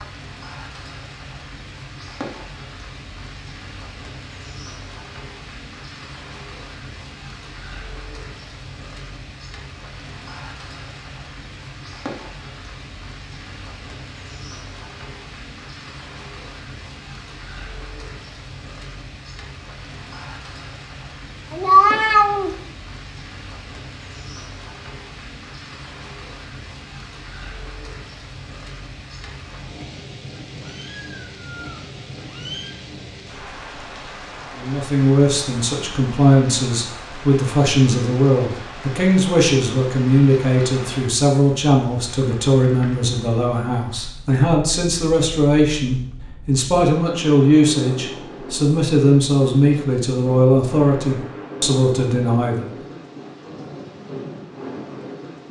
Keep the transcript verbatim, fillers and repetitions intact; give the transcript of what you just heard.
Nothing worse than such compliances with the fashions of the world. The King's wishes were communicated through several channels to the Tory members of the Lower House. They had, since the Restoration, in spite of much ill usage, submitted themselves meekly to the royal authority. It was impossible to deny them.